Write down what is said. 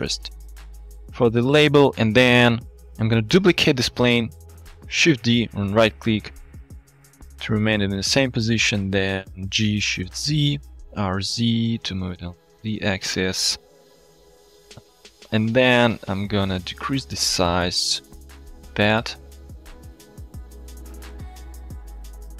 First for the label, and then I'm gonna duplicate this plane, Shift D and right click to remain in the same position, then G, Shift Z, RZ to move it on the axis, and then I'm gonna decrease the size that.